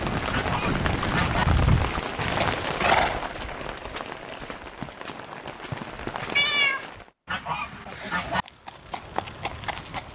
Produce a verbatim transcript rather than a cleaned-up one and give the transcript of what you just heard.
(no speech)